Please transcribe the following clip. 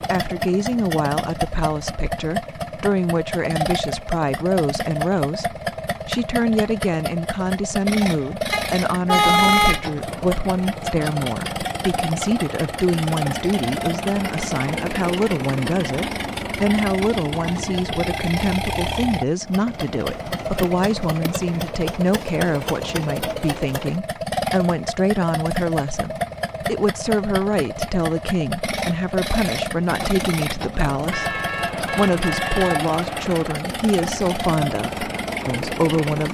After gazing a while at the palace picture, during which her ambitious pride rose and rose, she turned yet again in condescending mood and honored the home picture with one stare more. Be conceited of doing one's duty is then a sign of how little one does it, then how little one sees what a contemptible thing it is not to do it. But the wise woman seemed to take no care of what she might be thinking, and went straight on with her lesson. It would serve her right to tell the king, and have her punished for not taking me to the palace. One of his poor lost children he is so fond of, goes over one of